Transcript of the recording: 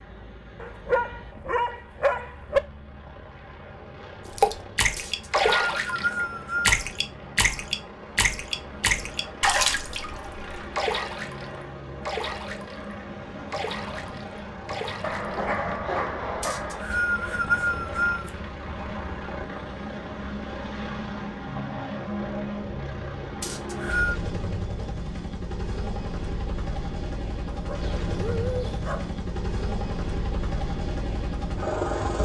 (no speech)